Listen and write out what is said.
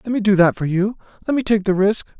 Let me do that for you. Let me take the risk.